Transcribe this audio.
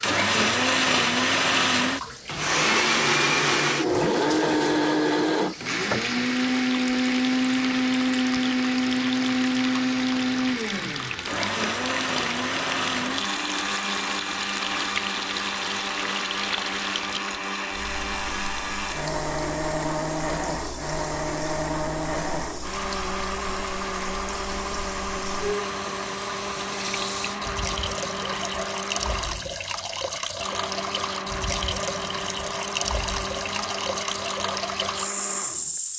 (no speech)